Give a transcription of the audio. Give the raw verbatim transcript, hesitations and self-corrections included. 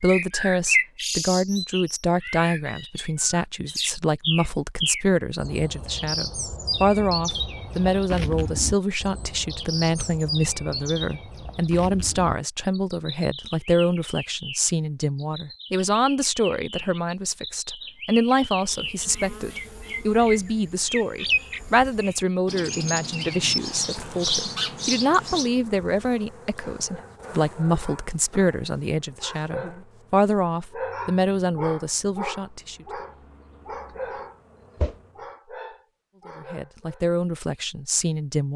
Below the terrace, the garden drew its dark diagrams between statues that stood like muffled conspirators on the edge of the shadow. Farther off, the meadows unrolled a silver-shot tissue to the mantling of mist above the river, and the autumn stars trembled overhead like their own reflections seen in dim water. It was on the story that her mind was fixed, and in life also, he suspected, it would always be the story, rather than its remoter imaginative issues that fooled him. He did not believe there were ever any echoes in him, like muffled conspirators on the edge of the shadow. Farther off, the meadows unrolled a silver-shot tissue overhead like their own reflections seen in dim water.